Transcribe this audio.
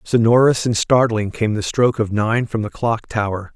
Sonorous and startling came the stroke of 9 from the clock tower.